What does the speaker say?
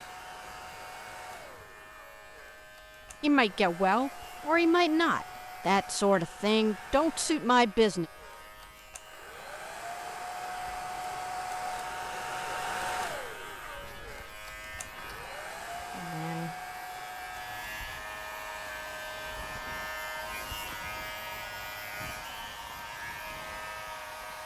He might get well, or he might not. That sort of thing don't suit my business.